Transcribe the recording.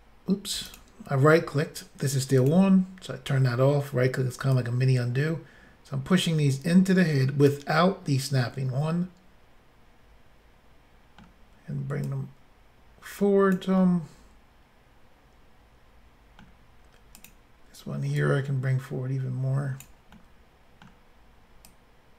oops, I right-clicked. This is still on, so I turn that off. Right-click is kind of like a mini undo. So I'm pushing these into the head without the snapping on. And bring them forward some. This one here I can bring forward even more.